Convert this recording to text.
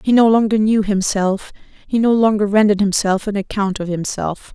He no longer knew himself. He no longer rendered himself an account of himself.